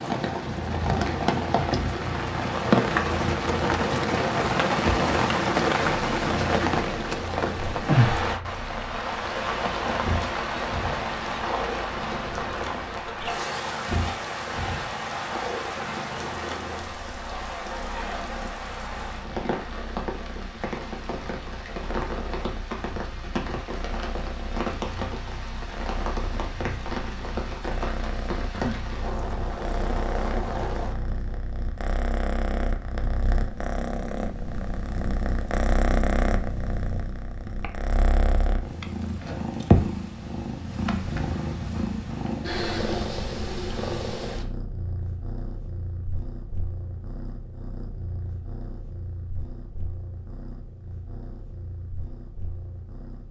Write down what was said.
(no speech)